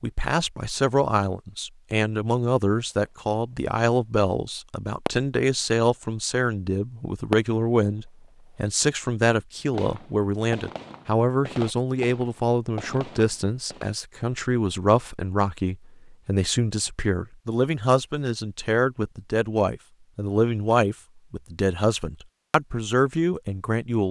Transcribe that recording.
We passed by several islands, and among others that called the Isle of Bells, about 10 days' sail from Serendib with a regular wind, and 6 from that of Kila, where we landed. However, he was only able to follow them a short distance, as the country was rough and rocky, and they soon disappeared. The living husband is interred with the dead wife, and the living wife with the dead husband. God preserve you and grant you a